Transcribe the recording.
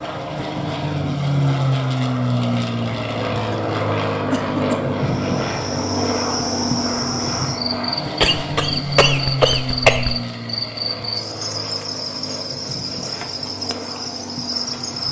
(no speech)